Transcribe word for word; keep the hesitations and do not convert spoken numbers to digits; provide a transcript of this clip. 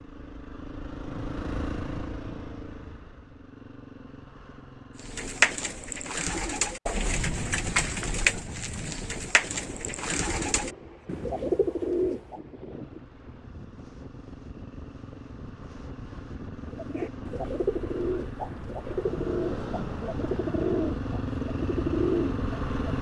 (no speech)